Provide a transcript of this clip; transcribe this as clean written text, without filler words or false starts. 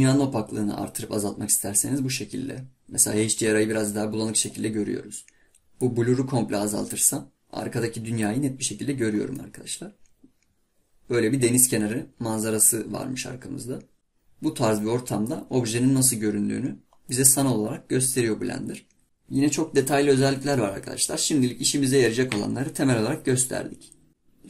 Dünyanın opaklığını artırıp azaltmak isterseniz bu şekilde. Mesela HDR'yi biraz daha bulanık şekilde görüyoruz. Bu blur'u komple azaltırsam arkadaki dünyayı net bir şekilde görüyorum arkadaşlar. Böyle bir deniz kenarı manzarası varmış arkamızda. Bu tarz bir ortamda objenin nasıl göründüğünü bize sanal olarak gösteriyor Blender. Yine çok detaylı özellikler var arkadaşlar. Şimdilik işimize yarayacak olanları temel olarak gösterdik.